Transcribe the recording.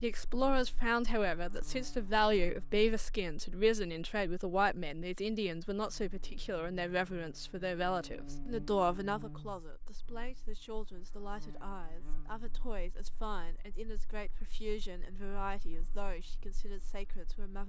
The explorers found, however, that since the value of beaver skins had risen in trade with the white men, these Indians were not so particular in their reverence for their relatives. In the door of another closet, displaying to the children's delighted eyes other toys as fine and in as great profusion and variety as those she considered sacred to her mother